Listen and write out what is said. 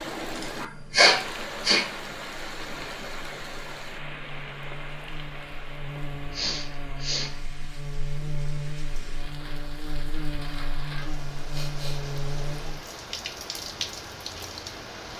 (no speech)